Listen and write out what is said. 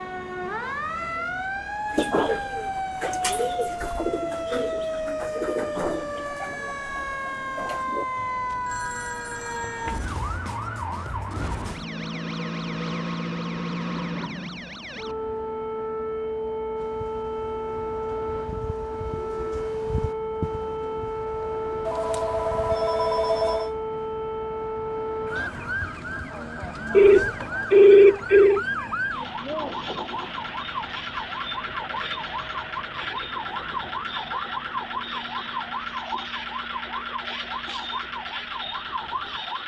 (no speech)